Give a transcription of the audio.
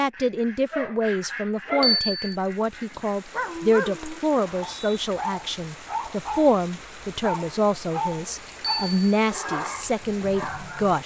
acted in different ways from the form taken by what he called their deplorable social action. The form, the term was also his, of nasty, second-rate gush.